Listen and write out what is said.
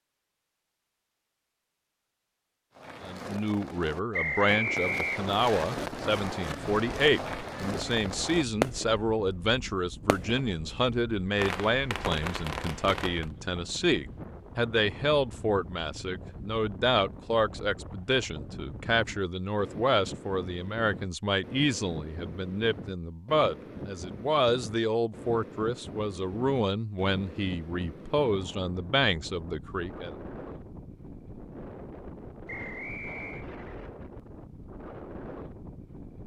New River, a branch of the Kanawha, 1748. In the same season, several adventurous Virginians hunted and made land claims in Kentucky and Tennessee. Had they held Fort Massac, no doubt Clark's expedition to capture the Northwest for the Americans might easily have been nipped in the bud. As it was, the old fortress was a ruin when he reposed on the banks of the creek at